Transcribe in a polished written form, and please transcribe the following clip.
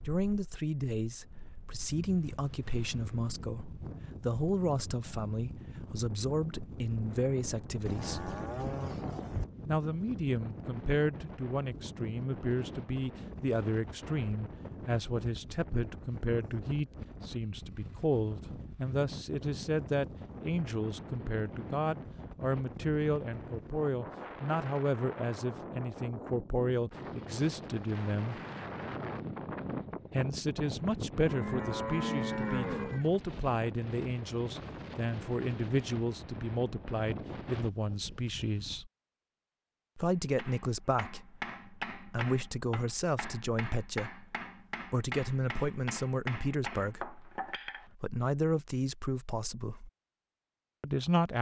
During the 3 days preceding the occupation of Moscow, the whole Rostov family was absorbed in various activities. Now the medium compared to one extreme appears to be the other extreme, as what is tepid compared to heat seems to be cold, and thus it is said that angels compared to God are material and corporeal, not however as if anything corporeal existed in them. Hence it is much better for the species to be multiplied in the angels than for individuals to be multiplied in the one species. Tried to get Nicholas back, and wished to go herself to join Petya, or to get him an appointment somewhere in Petersburg, but neither of these proved possible. It is not